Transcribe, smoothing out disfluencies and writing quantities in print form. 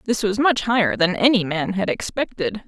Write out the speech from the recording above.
This was much higher than any man had expected.